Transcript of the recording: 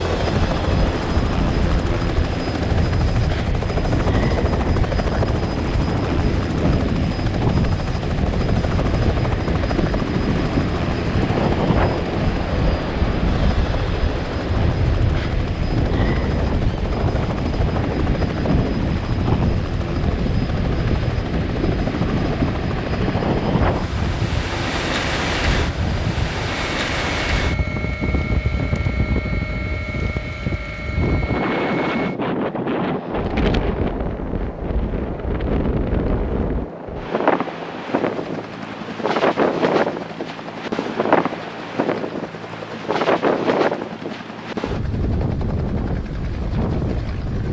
(no speech)